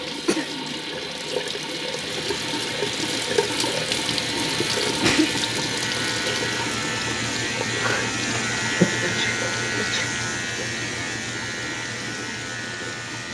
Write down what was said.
(no speech)